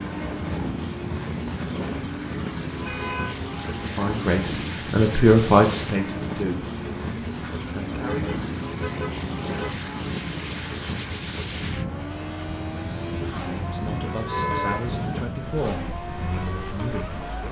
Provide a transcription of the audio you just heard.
fine grace, and a purified state to do, and carried it seems not above 6 hours and 24.